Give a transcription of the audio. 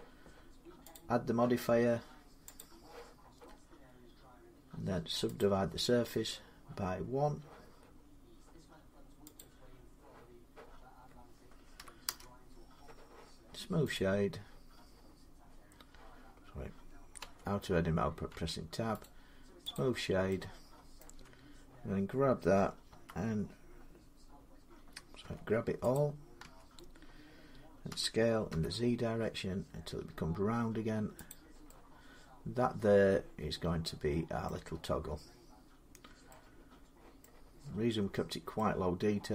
add the modifier, and then subdivide the surface by 1. Smooth shade. Sorry. Outer edit mode, pressing tab. Smooth shade. And then grab that and grab it all and scale in the Z direction until it becomes round again. That there is going to be our little toggle. The reason we kept it quite low detail